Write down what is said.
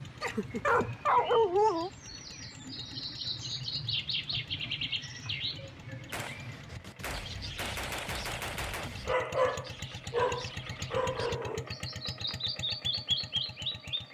(no speech)